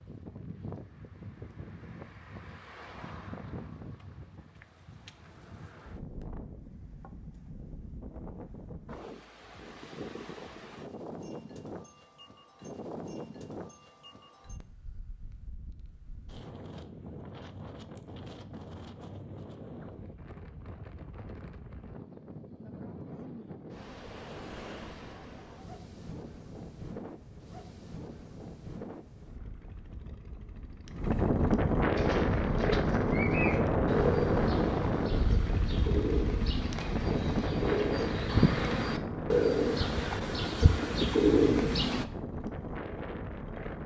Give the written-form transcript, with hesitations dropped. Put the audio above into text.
(no speech)